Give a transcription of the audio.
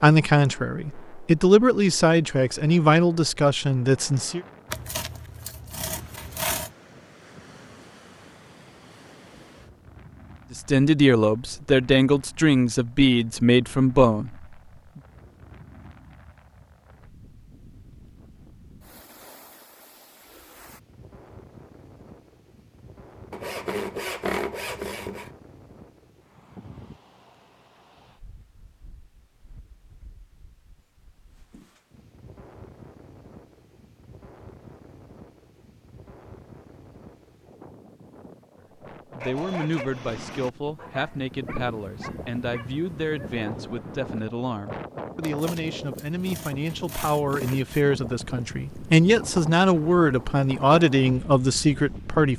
On the contrary, it deliberately sidetracks any vital discussion that's sincere. Distended earlobes, there dangled strings of beads made from bone. They were maneuvered by skillful, half-naked paddlers, and I viewed their advance with definite alarm. For the elimination of enemy financial power in the affairs of this country, and yet says not a word upon the auditing of the secret party.